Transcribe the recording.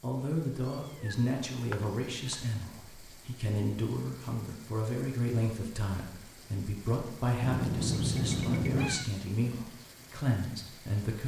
Although the dog is naturally a voracious animal, he can endure hunger for a very great length of time and be brought by habit to subsist on a very scanty meal, cleanse, and become